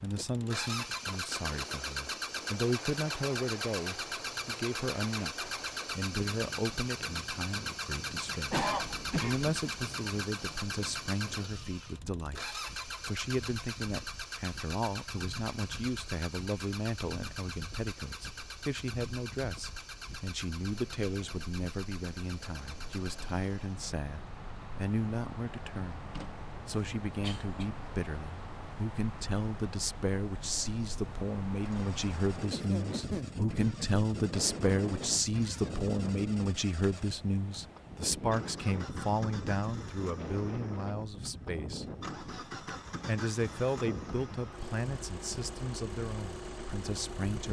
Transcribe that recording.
And the son listened and was sorry for her. And though he could not tell her where to go, he gave her a nut and bid her open it in a time of great distress. When the message was delivered, the princess sprang to her feet with delight, for she had been thinking that, after all, it was not much use to have a lovely mantle and elegant petticoats, if she had no dress, and she knew the tailors would never be ready in time. She was tired and sad, and knew not where to turn, so she began to weep bitterly. Who can tell the despair which seized the poor maiden when she heard this news? Who can tell the despair which seized the poor maiden when she heard this news? The sparks came falling down through 1,000,000,000 miles of space, and as they fell, they built up planets and systems of their own. The princess sprang to